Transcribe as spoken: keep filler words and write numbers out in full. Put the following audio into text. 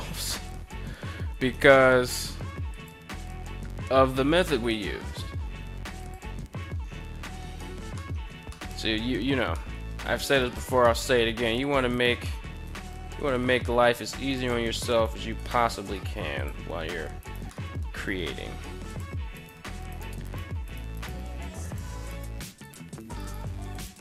because of the method we used. So you you know, I've said it before, I'll say it again. You want to make you want to make life as easy on yourself as you possibly can while you're creating.